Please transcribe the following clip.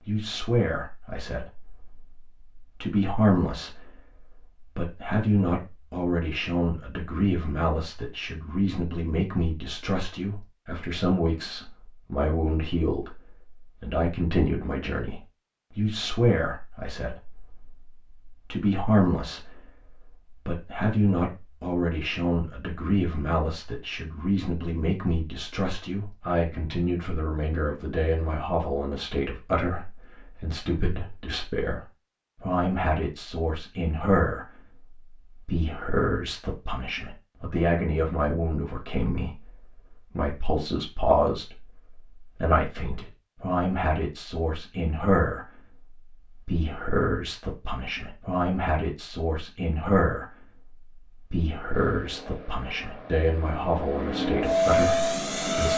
"You swear," I said, "to be harmless; but have you not already shown a degree of malice that should reasonably make me distrust you?" After some weeks my wound healed, and I continued my journey. "You swear," I said, "to be harmless; but have you not already shown a degree of malice that should reasonably make me distrust you?" I continued for the remainder of the day in my hovel in a state of utter and stupid despair. Crime had its source in her; be hers the punishment. But the agony of my wound overcame me; my pulses paused, and I fainted. Crime had its source in her; be hers the punishment. Crime had its source in her; be hers the punishment. Day in my hovel in a state of utter and